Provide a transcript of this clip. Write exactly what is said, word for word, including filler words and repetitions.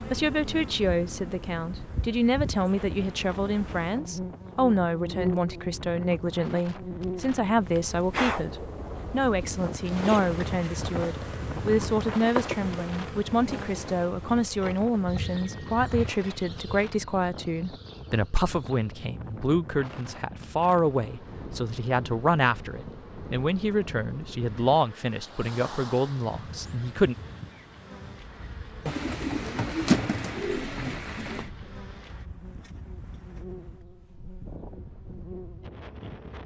"Monsieur Bertuccio," said the Count, "did you never tell me that you had travelled in France?" "Oh, no," returned Monte Cristo negligently. "Since I have this, I will keep it." "No, Excellency, no," returned the steward, with a sort of nervous trembling, which Monte Cristo, a connoisseur in all emotions, quietly attributed to great disquietude. Then a puff of wind came and blew Curdken's hat far away, so that he had to run after it, and when he returned she had long finished putting up her golden locks, and he couldn't